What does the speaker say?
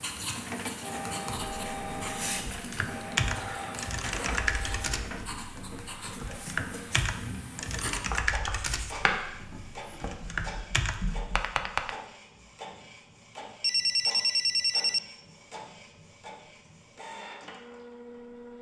(no speech)